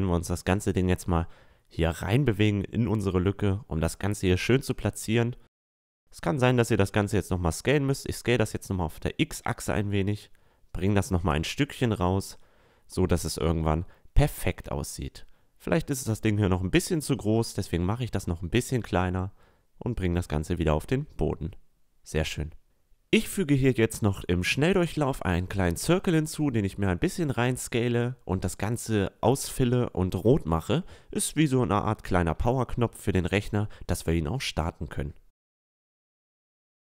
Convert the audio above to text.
wir uns das ganze Ding jetzt mal hier reinbewegen in unsere Lücke, um das Ganze hier schön zu platzieren. Es kann sein, dass ihr das Ganze jetzt nochmal scalen müsst. Ich scale das jetzt nochmal auf der X-Achse ein wenig, bringe das nochmal ein Stückchen raus, so dass es irgendwann perfekt aussieht. Vielleicht ist das Ding hier noch ein bisschen zu groß, deswegen mache ich das noch ein bisschen kleiner und bringe das Ganze wieder auf den Boden. Sehr schön. Ich füge hier jetzt noch im Schnelldurchlauf einen kleinen Circle hinzu, den ich mir ein bisschen reinscale und das Ganze ausfille und rot mache. Ist wie so eine Art kleiner Powerknopf für den Rechner, dass wir ihn auch starten können.